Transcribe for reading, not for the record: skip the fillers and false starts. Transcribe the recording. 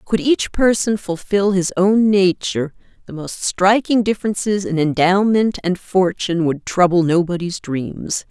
Could each person fulfill his own nature, the most striking differences in endowment and fortune would trouble nobody's dreams.